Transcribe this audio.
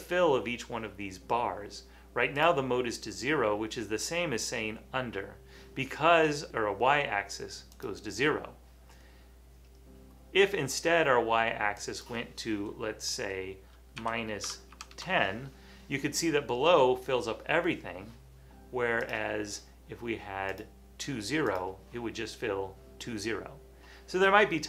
fill of each one of these bars. Right now the mode is to 0, which is the same as saying under, because our y-axis goes to 0. If instead our y-axis went to, let's say, -10, you could see that below fills up everything, whereas if we had 2, 0, it would just fill 2, 0. So there might be